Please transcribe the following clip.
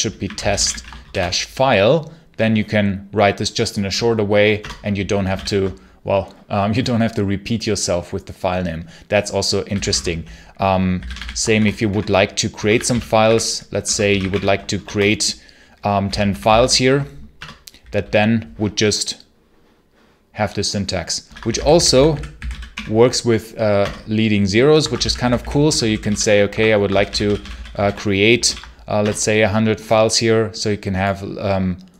should be test-file. Then you can write this just in a shorter way, and you don't have to, you don't have to repeat yourself with the file name. That's also interesting. Same if you would like to create some files. Let's say you would like to create 10 files here, that then would just have the syntax, which also works with leading zeros, which is kind of cool. So you can say, okay, I would like to create, let's say 100 files here. So you can have